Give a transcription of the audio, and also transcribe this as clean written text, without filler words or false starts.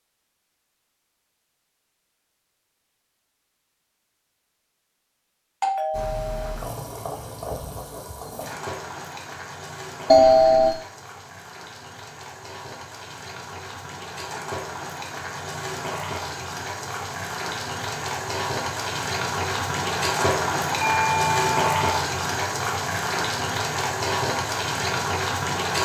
(no speech)